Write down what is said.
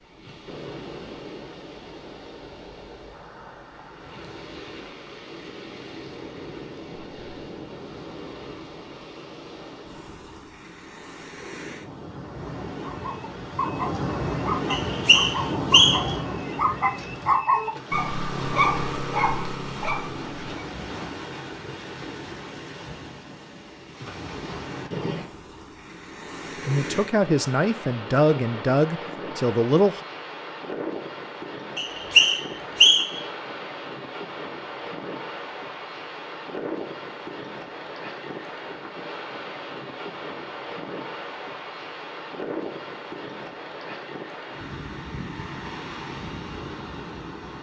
And he took out his knife and dug till the little...